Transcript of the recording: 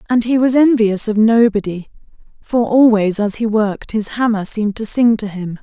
and he was envious of nobody, for always as he worked his hammer seemed to sing to him.